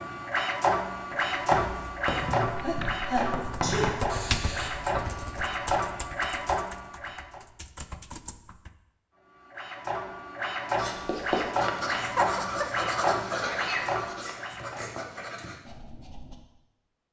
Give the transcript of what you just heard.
(no speech)